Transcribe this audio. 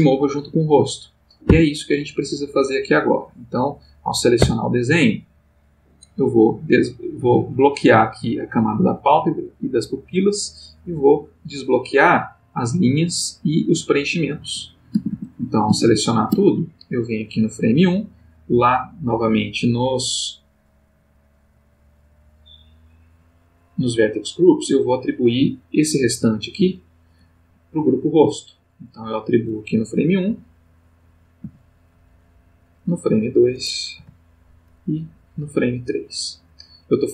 mova junto com o rosto. E é isso que a gente precisa fazer aqui agora. Então, ao selecionar o desenho, eu vou bloquear aqui a camada da pálpebra e das pupilas e vou desbloquear as linhas e os preenchimentos. Então, ao selecionar tudo, eu venho aqui no frame 1, lá novamente nos Vertex Groups, eu vou atribuir esse restante aqui para o grupo rosto. Então, eu atribuo aqui no frame 1, no frame 2 e no frame 3. Eu estou